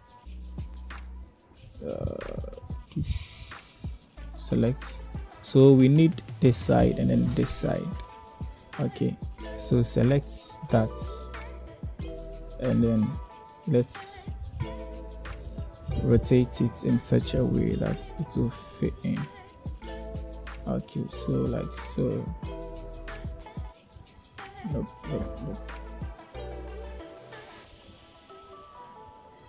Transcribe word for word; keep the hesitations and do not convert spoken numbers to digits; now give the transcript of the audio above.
uh, select. So we need this side and then this side. Okay, so select that, and then let's rotate it in such a way that it will fit in. Okay, so like so. Nope, nope, nope.